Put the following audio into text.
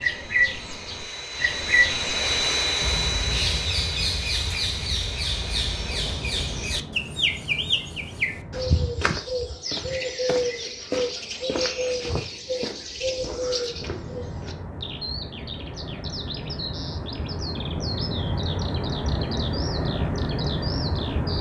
(no speech)